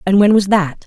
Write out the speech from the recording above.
And when was that?